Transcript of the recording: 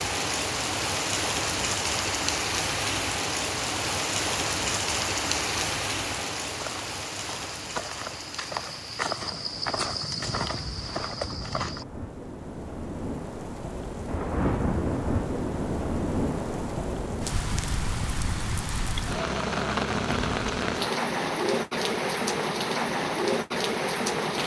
(no speech)